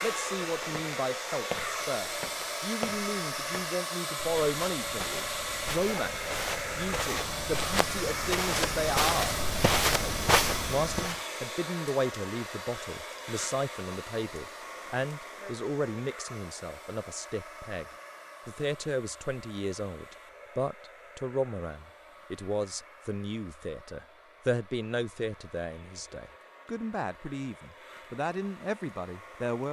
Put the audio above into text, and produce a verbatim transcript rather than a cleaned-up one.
Let's see what you mean by help first. Do you really mean that you want me to borrow money from you? Romance, beauty, the beauty of things as they are. Marston had bidden the waiter leave the bottle and the siphon on the table, and was already mixing himself another stiff peg. The theatre was twenty years old, but to Romoran it was the new theatre. There had been no theatre there in his day. Good and bad, pretty even. But that in everybody, there were